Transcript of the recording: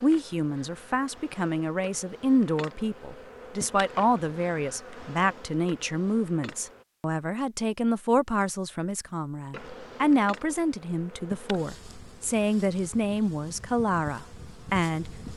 We humans are fast becoming a race of indoor people, despite all the various back-to-nature movements. However, had taken the 4 parcels from his comrade, and now presented him to the 4, saying that his name was Kalara, and